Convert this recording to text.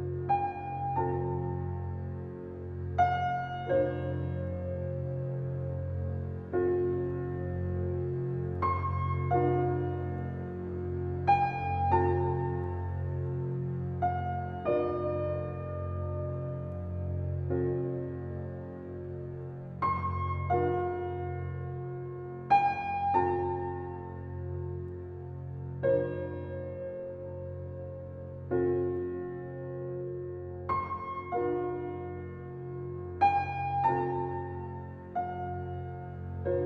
(no speech)